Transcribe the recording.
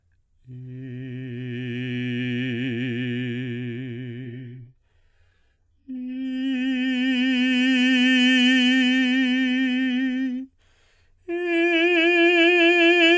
(no speech)